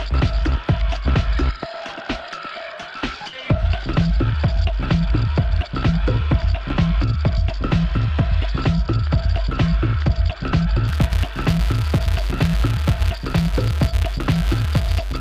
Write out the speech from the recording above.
(no speech)